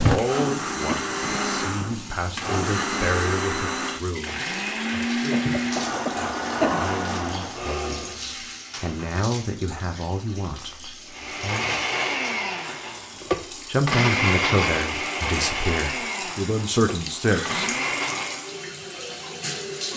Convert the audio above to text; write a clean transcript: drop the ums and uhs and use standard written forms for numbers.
All at once the sea passed through this barrier with a thrill and now that you have all you want, jump down from the tiller and disappear. With uncertain steps.